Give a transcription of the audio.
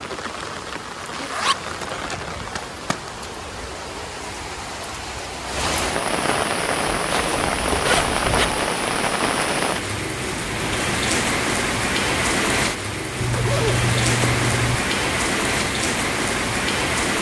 (no speech)